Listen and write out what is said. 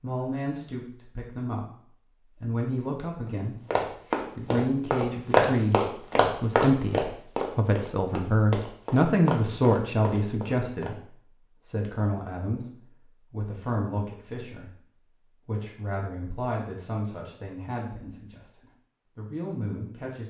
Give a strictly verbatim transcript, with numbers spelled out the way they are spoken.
The small man stooped to pick them up, and when he looked up again, the green cage of the tree was empty of its silver bird. "Nothing of the sort shall be suggested," said Colonel Adams, with a firm look at Fisher, which rather implied that some such thing had been suggested. "The real moon catches